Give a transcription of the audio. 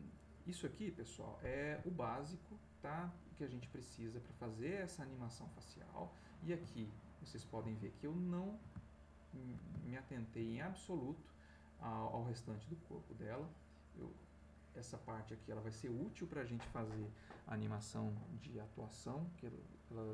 Isso aqui, pessoal, é o básico, tá? Que a gente precisa para fazer essa animação facial. E aqui vocês podem ver que eu não me atentei em absoluto ao restante do corpo dela. Essa parte aqui ela vai ser útil para a gente fazer a animação de atuação, que ela